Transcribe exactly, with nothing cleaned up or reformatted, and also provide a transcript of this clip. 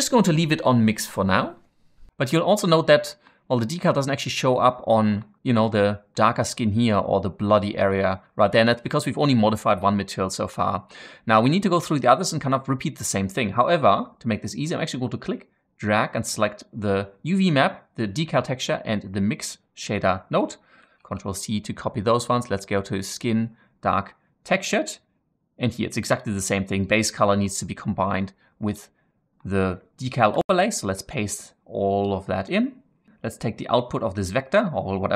just going to leave it on mix for now. But you'll also note that, well, the decal doesn't actually show up on, you know, the darker skin here or the bloody area right there. And that's because we've only modified one material so far. Now we need to go through the others and kind of repeat the same thing. However, to make this easy, I'm actually going to click, drag, and select the U V map, the decal texture, and the mix shader node. Control C to copy those ones. Let's go to skin, dark, textured. And here it's exactly the same thing. Base color needs to be combined with the decal overlay. So let's paste all of that in. Let's take the output of this vector, or whatever